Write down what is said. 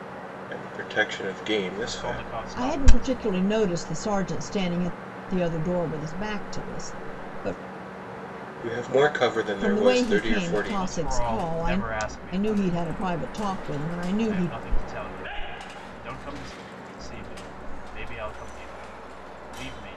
and protection of game this way. I hadn't particularly noticed the sergeant standing at the other door with his back to us, but we have more cover than there was 30 or 40 minutes. I knew he'd had a private talk with him, and I knew he'd... nothing to tell you. Don't come to see me. Maybe I'll come to you. Leave me.